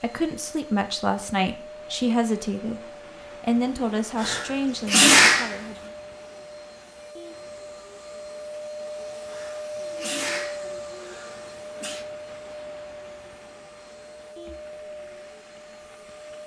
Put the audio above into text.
I couldn't sleep much last night. She hesitated, and then told us how strangely Mr. Potter had